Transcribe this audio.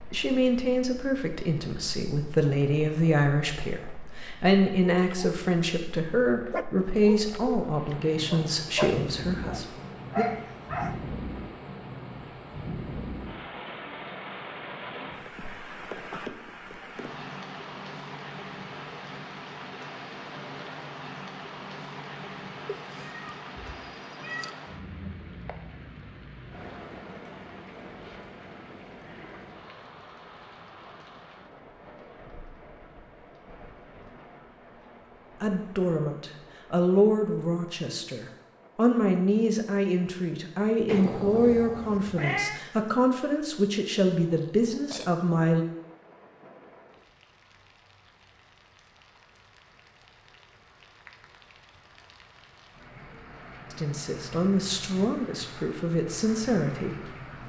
She maintains a perfect intimacy with the lady of the Irish peer, and in acts of friendship to her repays all obligations she owes her husband. A Dormant, a Lord Rochester, on my knees I entreat, I implore your confidence, a confidence which it shall be the business of my insist on the strongest proof of its sincerity.